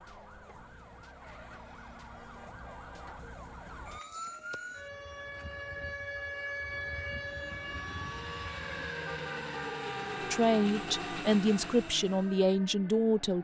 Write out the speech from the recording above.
Trade, and the inscription on the ancient door told